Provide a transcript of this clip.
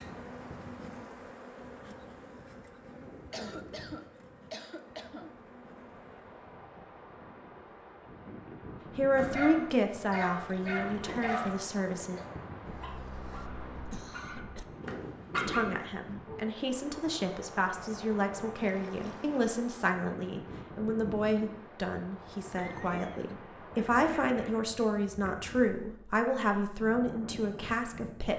Here are 3 gifts I offer you in return for the services. Tongue at him, and hasten to the ship as fast as your legs will carry you. The king listened silently, and when the boy had done, he said quietly, "If I find that your story is not true, I will have you thrown into a cask of pitch